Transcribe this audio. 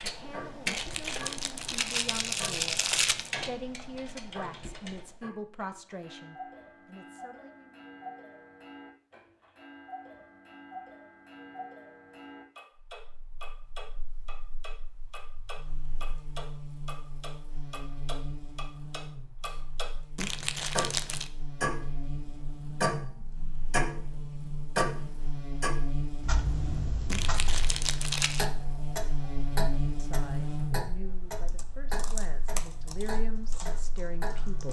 cannibal killed feebly on the floor, shedding tears of wax in its feeble prostration, and it suddenly... Staring pupils.